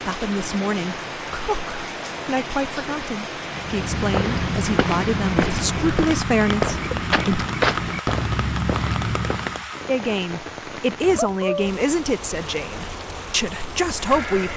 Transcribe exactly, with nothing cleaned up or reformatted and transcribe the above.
happened this morning. And I'd quite forgotten, he explained as he divided them with scrupulous fairness. A game. It is only a game, isn't it? Said Jane. Should just hope we